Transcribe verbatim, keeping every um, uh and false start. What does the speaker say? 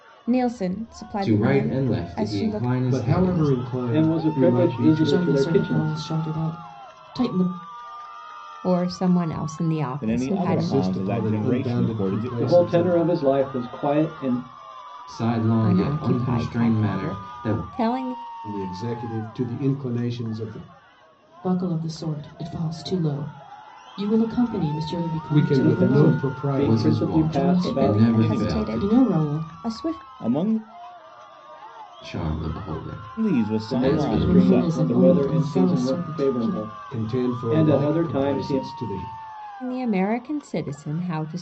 Nielsen supplied to the right and left as she looked. But however inclined, and was a privilege visitor to their kitchen. Shouted out, tighten the. Or someone else in the office who had insisted that generation recorded it. The whole tenor of his life was quiet and sidelong yet unconstrained manner that telling the executive to the inclinations of the buckle of the sword. It falls too low. You will accompany Mister Libby. We can with no propriety. Was his warmth. It never hesitated. You know, Raoul. A swift among charm of the beholder. Please was some of the weather in season looked favorable. Contend for and at other times to the the American citizen how to